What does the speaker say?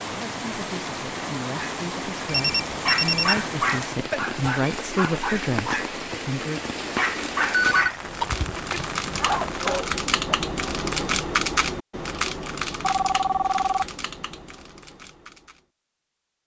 Customs officials in the left sleeve of his dress and the rifle facing in the right sleeve of her dress entered.